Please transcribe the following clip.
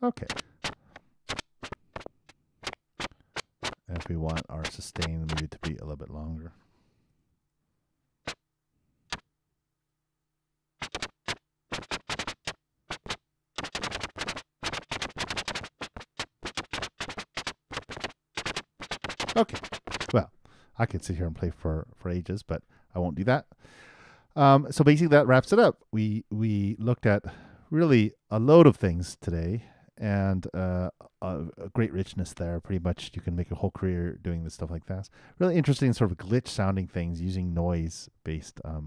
Okay. And if we want our sustain maybe to be a little bit longer. Okay, well, I could sit here and play for ages, but I won't do that. So basically that wraps it up. We looked at really a load of things today, and a great richness there. Pretty much you can make a whole career doing this stuff like that. Really interesting sort of glitch sounding things using noise based